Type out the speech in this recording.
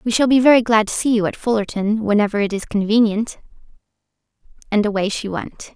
We shall be very glad to see you at Fullerton whenever it is convenient." And away she went.